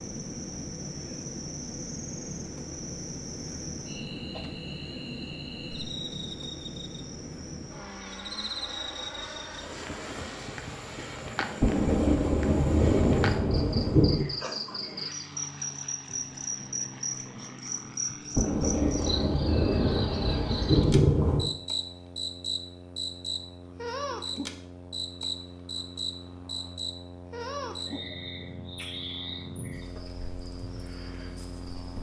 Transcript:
(no speech)